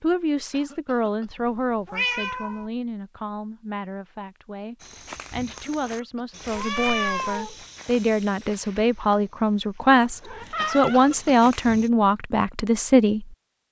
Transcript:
"Two of you seize the girl and throw her over," said Tourmaline in a calm, matter-of-fact way, and 2 others must throw the boy over. They dared not disobey Polychrome's request, so at once they all turned and walked back to the city.